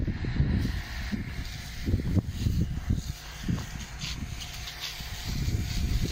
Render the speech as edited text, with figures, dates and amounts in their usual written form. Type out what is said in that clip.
(no speech)